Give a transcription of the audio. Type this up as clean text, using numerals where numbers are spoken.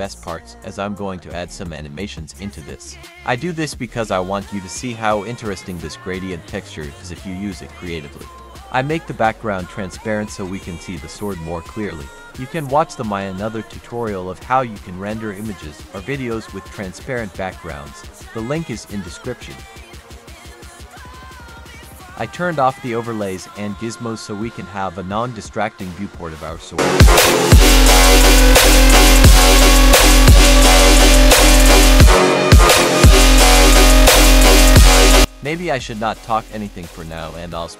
best parts, as I'm going to add some animations into this. I do this because I want you to see how interesting this gradient texture is if you use it creatively. I make the background transparent so we can see the sword more clearly. You can watch my another tutorial of how you can render images or videos with transparent backgrounds. The link is in description. I turned off the overlays and gizmos so we can have a non-distracting viewport of our sword. Maybe I should not talk anything for now, and I'll